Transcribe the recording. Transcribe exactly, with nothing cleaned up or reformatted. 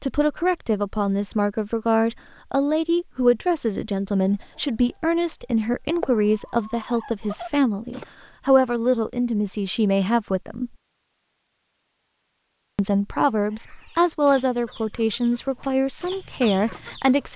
To put a corrective upon this mark of regard, a lady who addresses a gentleman should be earnest in her inquiries of the health of his family, however little intimacy she may have with them. And proverbs, as well as other quotations, require some care and